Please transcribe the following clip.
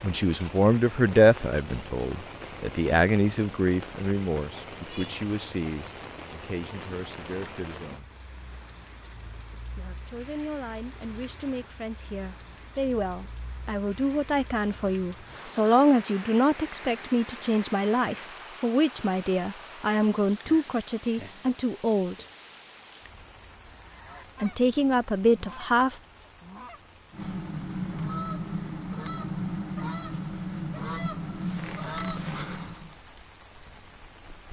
When she was informed of her death, I have been told that the agonies of grief and remorse with which she was seized occasioned her a severe fit of illness. You have chosen your line and wish to make friends here. Very well. I will do what I can for you, so long as you do not expect me to change my life, for which, my dear, I am grown too crotchety and too old. And taking up a bit of half